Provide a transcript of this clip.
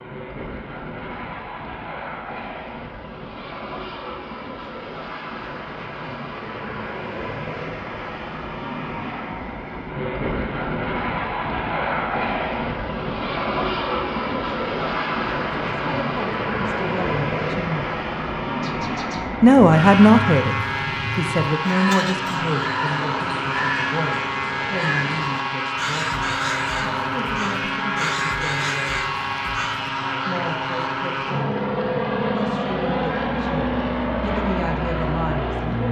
No, I had not heard it, he said with no more discomposure than the boy, carrying the evening towards the water. Small, close, quick,